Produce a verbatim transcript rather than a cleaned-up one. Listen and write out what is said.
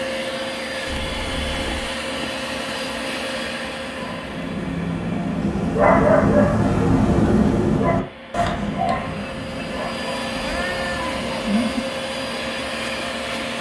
(no speech)